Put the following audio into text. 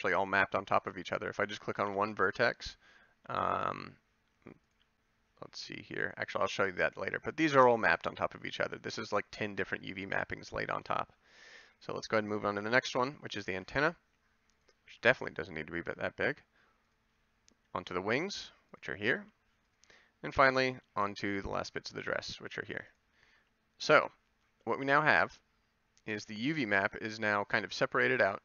actually all mapped on top of each other. If I just click on one vertex, let's see here. Actually, I'll show you that later. But these are all mapped on top of each other. This is like 10 different UV mappings laid on top. So let's go ahead and move on to the next one, which is the antenna, which definitely doesn't need to be that big. Onto the wings, which are here. And finally, onto the last bits of the dress, which are here. So what we now have is the UV map is now kind of separated out